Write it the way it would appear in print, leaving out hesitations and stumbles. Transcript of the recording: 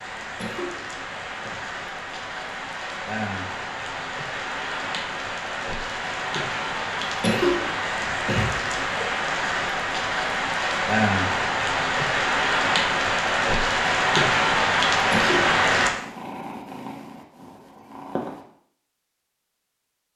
(no speech)